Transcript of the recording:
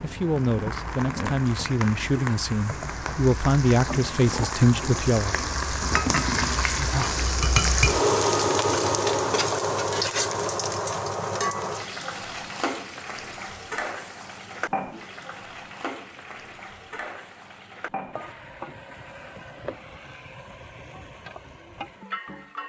If you will notice, the next time you see them shooting a scene, you will find the actors' faces tinged with yellow.